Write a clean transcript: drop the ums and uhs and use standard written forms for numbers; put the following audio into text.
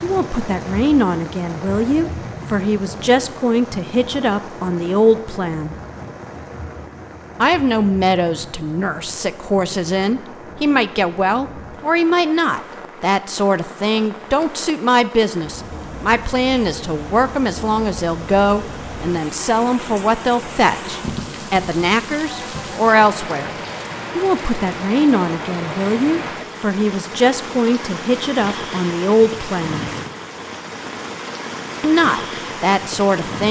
You won't put that rein on again, will you? For he was just going to hitch it up on the old plan. I have no meadows to nurse sick horses in. He might get well, or he might not. That sort of thing don't suit my business. My plan is to work them as long as they'll go, and then sell them for what they'll fetch, at the knackers or elsewhere. You won't put that rein on again, will you? For he was just going to hitch it up on the old plan. Not that sort of thing.